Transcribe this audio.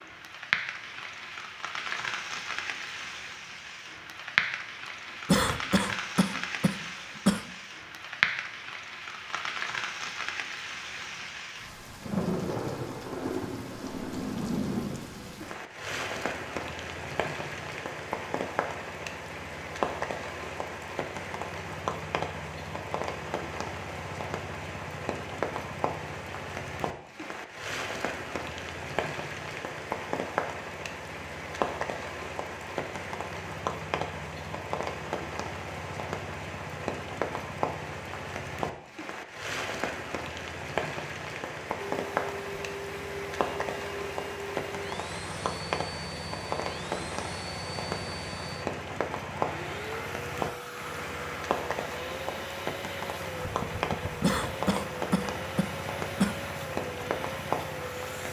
(no speech)